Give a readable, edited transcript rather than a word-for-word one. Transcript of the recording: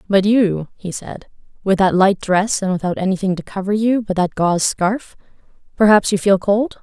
"But you," he said, "with that light dress and without anything to cover you but that gauze scarf, perhaps you feel cold?"